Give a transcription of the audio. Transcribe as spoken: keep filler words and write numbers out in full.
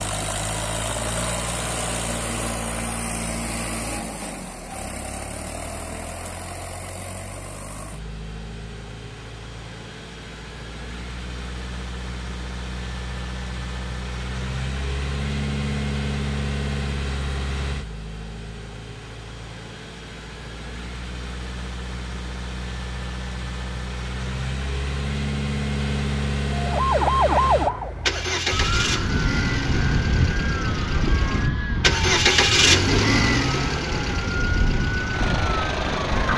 (no speech)